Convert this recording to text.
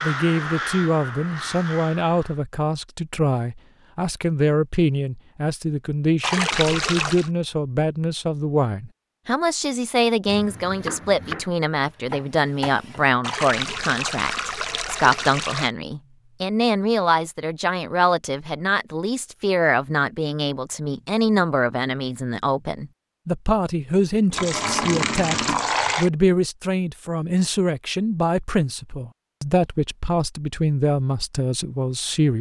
They gave the two of them some wine out of a cask to try, asking their opinion as to the condition, quality, goodness or badness of the wine. How much does he say the gang's going to split between them after they've done me up brown according to contract? Scoffed Uncle Henry. And Nan realized that her giant relative had not the least fear of not being able to meet any number of enemies in the open. The party whose interests he attacked would be restrained from insurrection by principle. That which passed between their masters was serious.